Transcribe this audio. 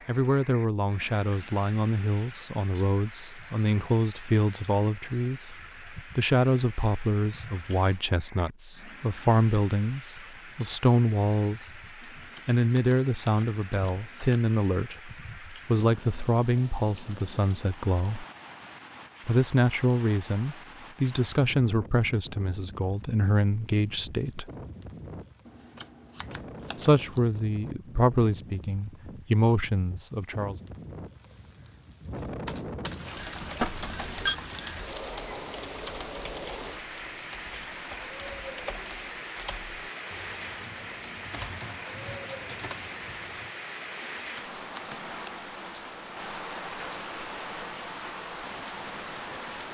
Everywhere there were long shadows lying on the hills, on the roads, on the enclosed fields of olive trees, the shadows of poplars, of wide chestnuts, of farm buildings, of stone walls, and in midair the sound of a bell, thin and alert, was like the throbbing pulse of the sunset glow. For this natural reason, these discussions were precious to Mrs. Gold in her engaged state. Such were the, properly speaking, emotions of Charles.